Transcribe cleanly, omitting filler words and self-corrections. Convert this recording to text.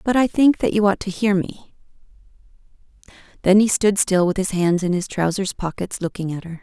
but I think that you ought to hear me." Then he stood still with his hands in his trousers pockets looking at her.